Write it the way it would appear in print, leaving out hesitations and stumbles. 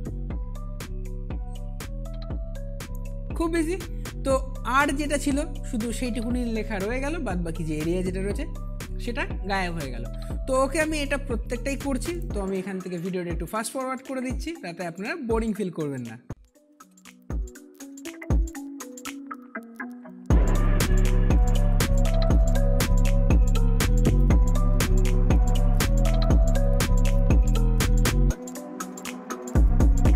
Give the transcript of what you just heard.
খুব বেশি। তো আর যেটা ছিল শুধু সেইটুকুনি লেখা রয়ে গেল, বাদ বাকি যে এরিয়া যেটা রয়েছে সেটা গায়েব হয়ে গেল। তো ওকে আমি এটা প্রত্যেকটাই করছি। তো আমি এখান থেকে ভিডিওটা একটু ফাস্ট ফরওয়ার্ড করে দিচ্ছি যাতে আপনারা বোরিং ফিল করবেন না।